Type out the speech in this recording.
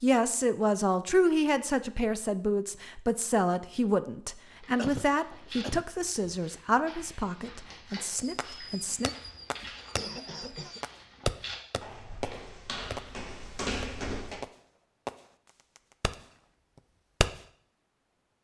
Yes, it was all true he had such a pair, said Boots, but sell it he wouldn't. And with that, he took the scissors out of his pocket and snip and snip.